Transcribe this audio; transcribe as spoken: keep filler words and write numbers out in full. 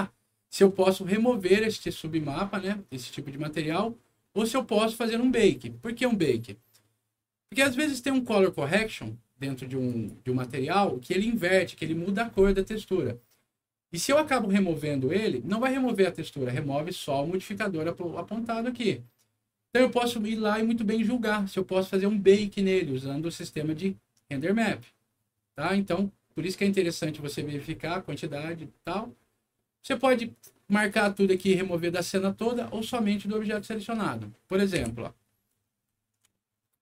se eu posso remover este submapa, né? Esse tipo de material, ou se eu posso fazer um bake. Por que um bake? Porque às vezes tem um color correction dentro de um, de um material que ele inverte, que ele muda a cor da textura. E se eu acabo removendo ele, não vai remover a textura, remove só o modificador apontado aqui. Então eu posso ir lá e muito bem julgar se eu posso fazer um bake nele, usando o sistema de render map. Tá? Então, por isso que é interessante você verificar a quantidade e tal. Você pode marcar tudo aqui e remover da cena toda ou somente do objeto selecionado. Por exemplo, ó,